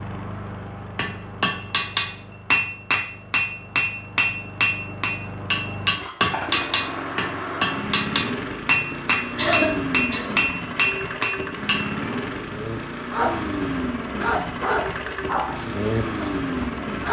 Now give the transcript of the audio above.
(no speech)